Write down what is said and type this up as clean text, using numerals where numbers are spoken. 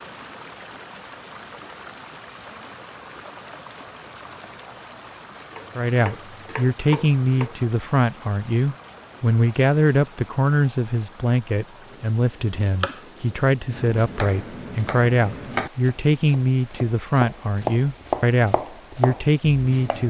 Right out. You're taking me to the front, aren't you? When we gathered up the corners of his blanket and lifted him, he tried to sit upright and cried out, "You're taking me to the front, aren't you?" Cried out, "You're taking me to